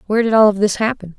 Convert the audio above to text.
Where did all of this happen?